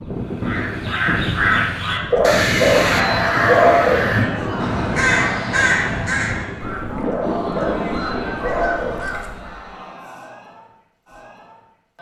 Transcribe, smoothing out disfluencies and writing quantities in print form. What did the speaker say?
(no speech)